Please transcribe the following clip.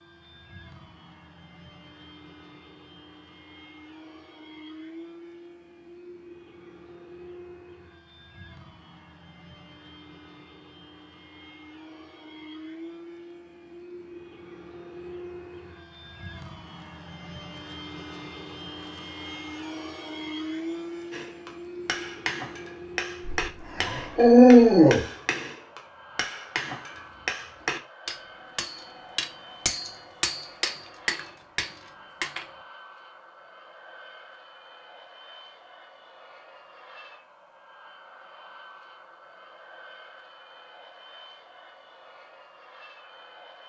(no speech)